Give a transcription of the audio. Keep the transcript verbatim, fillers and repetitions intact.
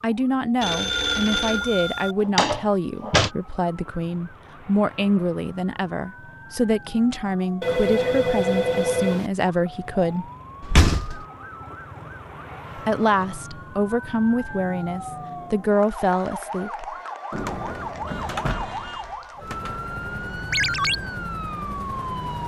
"I do not know, and if I did, I would not tell you," replied the queen, more angrily than ever, so that King Charming quitted her presence as soon as ever he could. At last, overcome with weariness, the girl fell asleep.